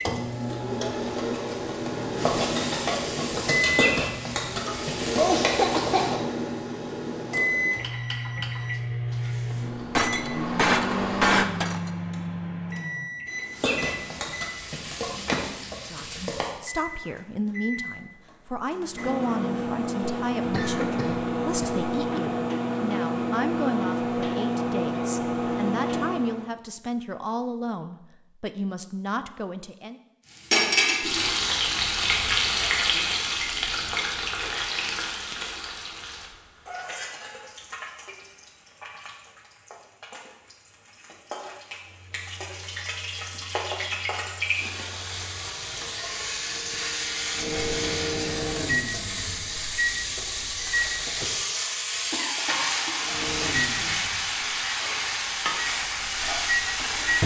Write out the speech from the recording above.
Stop here in the meantime, for I must go on in front and tie up my children, lest they eat you. Now, I'm going off for 8 days, and that time you'll have to spend here all alone, but you must not go into any...